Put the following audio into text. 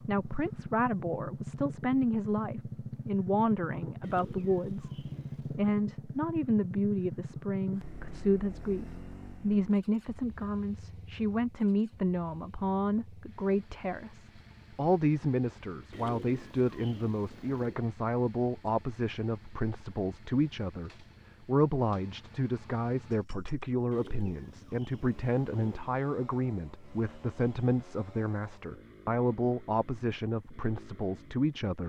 Now Prince Ratibor was still spending his life in wandering about the woods, and not even the beauty of the spring could soothe his grief. In these magnificent garments, she went to meet the gnome upon the great terrace. All these ministers, while they stood in the most irreconcilable opposition of principles to each other, were obliged to disguise their particular opinions and to pretend an entire agreement with the sentiments of their master. Opposition of principles to each other